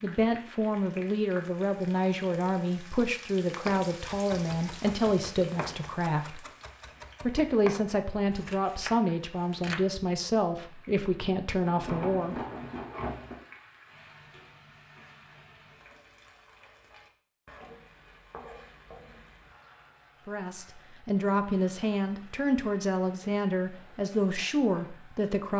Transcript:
The bent form of the leader of the rebel Nyjord army pushed through the crowd of taller men until he stood next to Krafft. "Particularly since I plan to drop some H-bombs on Dis myself, if we can't turn off the war." Brest, and dropping his hand, turned towards Alexander as though sure that the